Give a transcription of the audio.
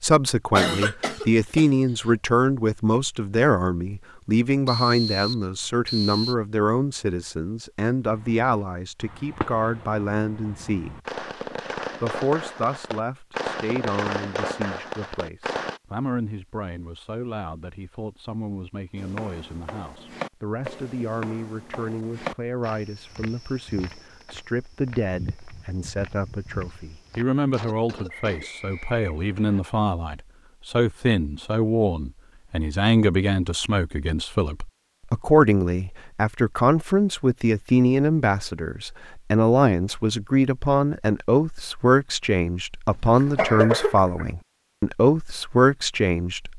Subsequently, the Athenians returned with most of their army, leaving behind them a certain number of their own citizens and of the allies to keep guard by land and sea. The force thus left stayed on and besieged the place. The clamour in his brain was so loud that he thought someone was making a noise in the house. The rest of the army, returning with Clearidas from the pursuit, stripped the dead and set up a trophy. He remembered her altered face, so pale even in the firelight, so thin, so worn, and his anger began to smoke against Philip. Accordingly, after conference with the Athenian ambassadors, an alliance was agreed upon and oaths were exchanged upon the terms following.